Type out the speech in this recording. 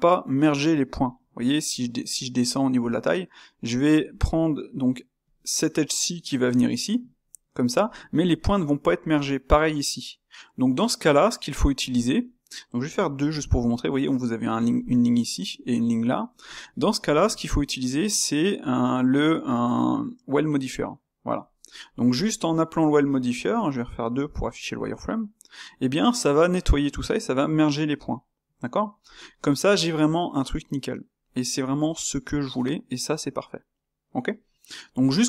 pas merger les points. Vous voyez, si je descends au niveau de la taille, je vais prendre donc cet edge-ci qui va venir ici, comme ça, mais les points ne vont pas être mergés, pareil ici. Donc dans ce cas-là, ce qu'il faut utiliser, donc je vais faire deux juste pour vous montrer, vous voyez, vous avez une ligne ici et une ligne là. Dans ce cas-là, ce qu'il faut utiliser, c'est un well modifier. Voilà. Donc juste en appelant le well modifier, je vais refaire 2 pour afficher le wireframe, eh bien ça va nettoyer tout ça et ça va merger les points. D'accord? Comme ça, j'ai vraiment un truc nickel. Et c'est vraiment ce que je voulais, et ça c'est parfait. Ok? Donc juste